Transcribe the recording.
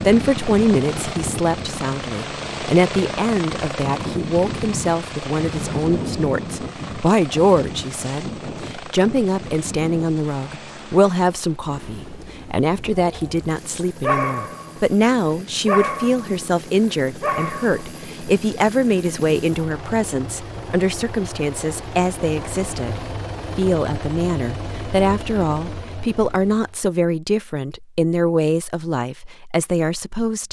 Then for 20 minutes he slept soundly, and at the end of that he woke himself with one of his own snorts. "By George," he said, jumping up and standing on the rug, "we'll have some coffee." And after that he did not sleep anymore. But now she would feel herself injured and hurt if he ever made his way into her presence under circumstances as they existed. Feel at the manor that after all, people are not so very different in their ways of life as they are supposed to.